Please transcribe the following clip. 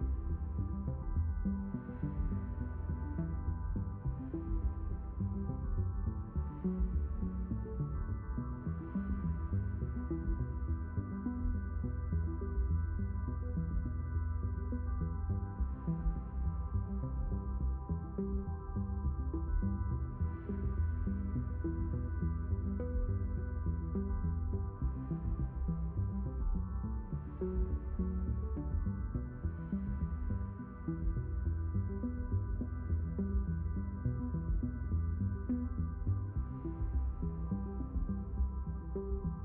(no speech)